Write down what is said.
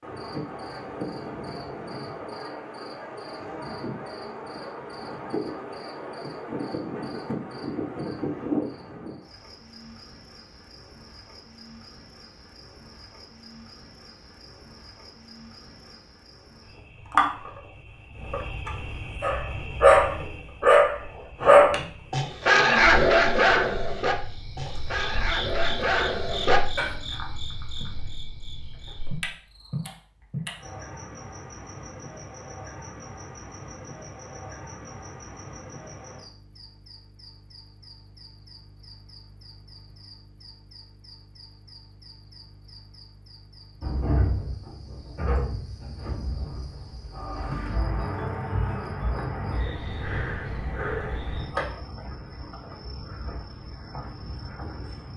(no speech)